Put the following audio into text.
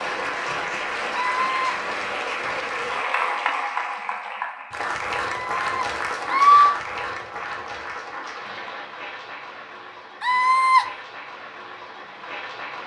(no speech)